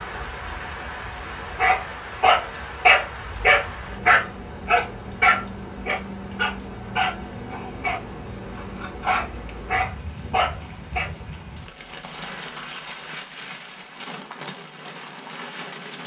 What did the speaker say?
(no speech)